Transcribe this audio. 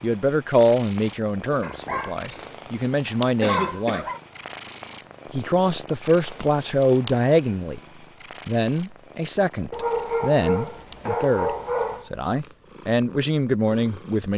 You had better call and make your own terms, he replied. You can mention my name if you like. He crossed the first plateau diagonally, then a second, then a third, said I, and wishing him good morning with many